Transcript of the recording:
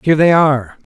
Here they are.